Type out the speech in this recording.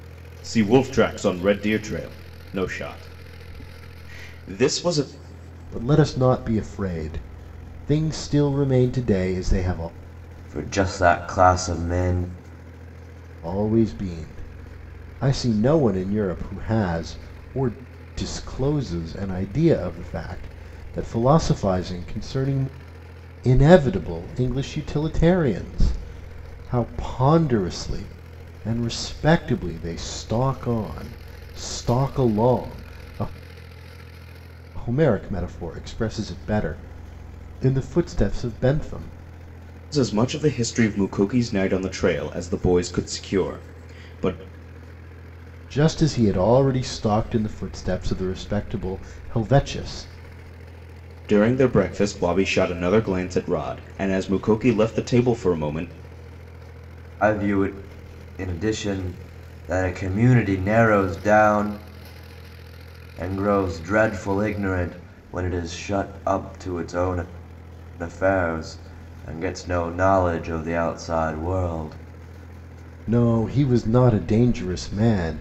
See wolf tracks on Red Deer Trail. No shot. This was a... But let us not be afraid. Things still remain today as they have all... For just that class of men... always been. I see no one in Europe who has, or discloses an idea of the fact that philosophizing concerning inevitable English utilitarians, how ponderously and respectably they stalk along. A Homeric metaphor expresses it better. In the footsteps of Bentham. As much of the history of Mukoki's night on the trail as the boys could secure, but just as he had already stalked in the footsteps of the respectable Helvetius. During their breakfast, Bobby shot another glance at Rod, and as Mukoki left the table for a moment, I view it, in addition, that a community narrows down and grows dreadful ignorant when it is shut up to its own affairs and gets no knowledge of the outside world. No, he was not a dangerous man.